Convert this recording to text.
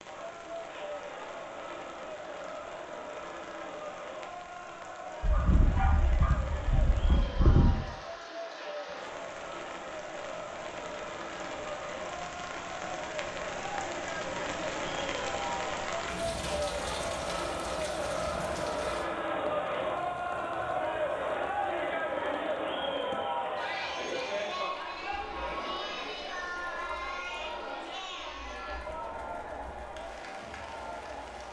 (no speech)